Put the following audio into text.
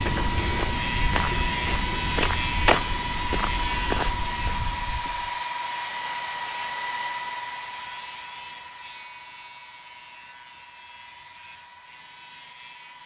(no speech)